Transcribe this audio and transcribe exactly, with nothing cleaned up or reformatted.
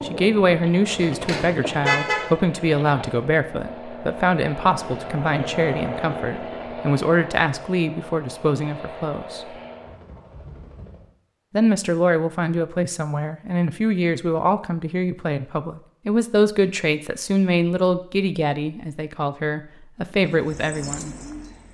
She gave away her new shoes to a beggar child, hoping to be allowed to go barefoot, but found it impossible to combine charity and comfort, and was ordered to ask leave before disposing of her clothes. Then Mister Lorry will find you a place somewhere, and in a few years we will all come to hear you play in public. It was those good traits that soon made little Giddy Gaddy, as they called her, a favorite with everyone.